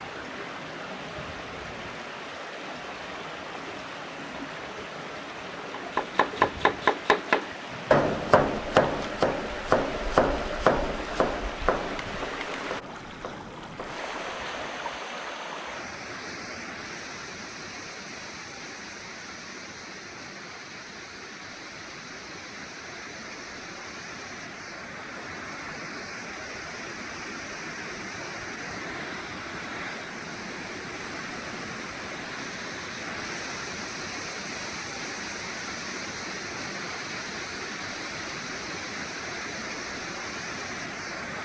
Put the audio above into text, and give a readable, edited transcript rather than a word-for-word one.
(no speech)